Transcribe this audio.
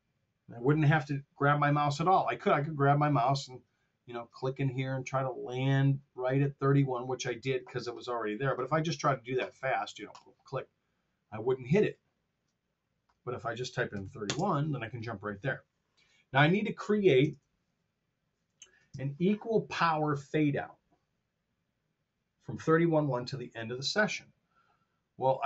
And I wouldn't have to grab my mouse at all. I could grab my mouse and, you know, click in here and try to land right at 31, which I did because it was already there. But if I just try to do that fast, you know, click, I wouldn't hit it. But if I just type in 31, then I can jump right there. Now I need to create an equal power fade out from 31.1 to the end of the session. Well,